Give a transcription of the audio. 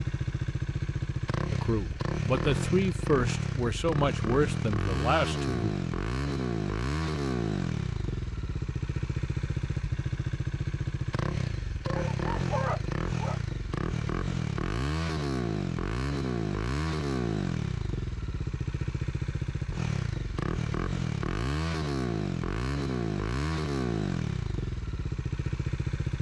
the crew. But the 3 first were so much worse than the last 2.